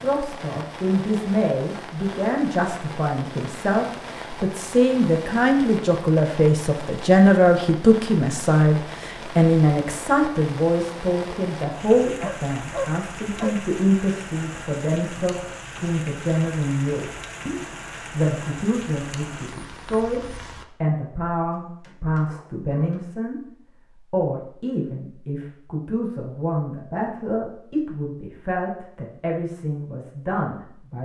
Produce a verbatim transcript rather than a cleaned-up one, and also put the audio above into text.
Rostov, in dismay, began justifying himself, but seeing the kindly jocular face of the general, he took him aside and in an excited voice told him the whole affair, asking him to intercede for Denisov, whom the general knew. When Kutuzov would be destroyed and the power passed to Benningsen, or even if Kutuzov won the battle, it would be felt that everything was done